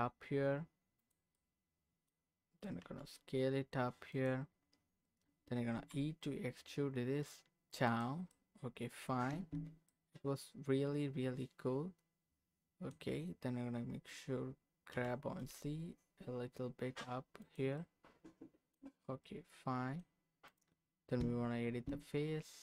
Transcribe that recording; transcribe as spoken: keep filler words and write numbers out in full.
up here, then I'm gonna scale it up here, then I'm gonna E to extrude this down. Okay, fine, it was really really cool. Okay, then I'm gonna make sure grab on C a little bit up here. Okay, fine, then we want to edit the face.